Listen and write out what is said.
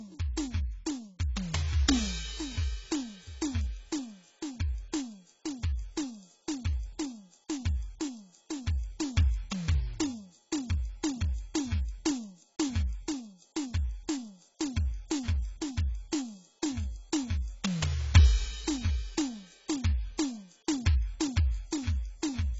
(no speech)